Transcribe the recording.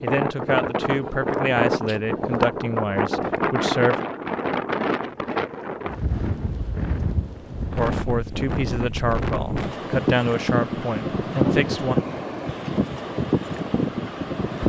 He then took out the two perfectly isolated conducting wires which served pour forth 2 pieces of charcoal, cut down to a sharp point, and fixed one